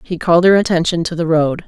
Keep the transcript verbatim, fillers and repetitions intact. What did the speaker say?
He called her attention to the road.